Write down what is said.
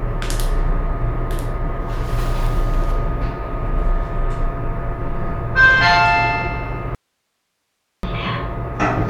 (no speech)